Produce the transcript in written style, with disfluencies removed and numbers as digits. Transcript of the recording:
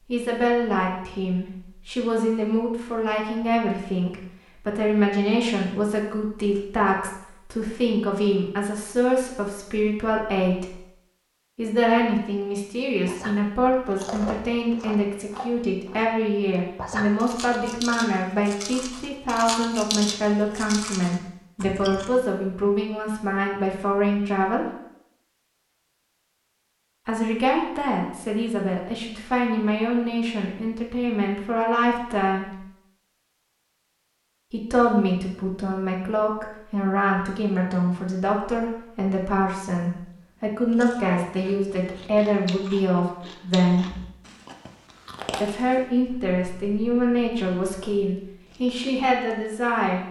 Isabel liked him. She was in the mood for liking everything, but her imagination was a good deal taxed to think of him as a source of spiritual aid. Is there anything mysterious in a purpose entertained and executed every year in the most public manner by 50,000 of my fellow countrymen, the purpose of improving one's mind by foreign travel? As regards that, said Isabel, I should find in my own nation entertainment for a lifetime. He told me to put on my cloak and run to Kimberton for the doctor and the parson. I could not guess the use that either would be of then. That her interest in human nature was keen, and she had a desire